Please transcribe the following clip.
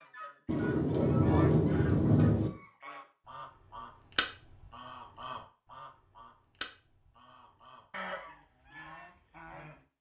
(no speech)